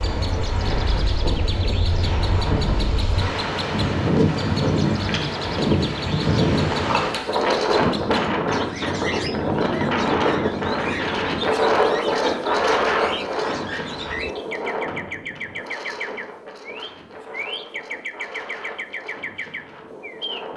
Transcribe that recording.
(no speech)